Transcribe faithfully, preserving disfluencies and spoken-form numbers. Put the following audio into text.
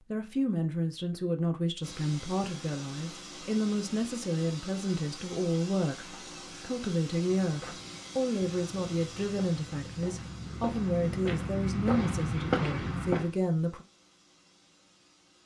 There are few men, for instance, who would not wish to spend part of their lives in the most necessary and pleasantest of all work, cultivating the earth. All labour is not yet driven into factories. Often where it is, there is no necessity for it, save again the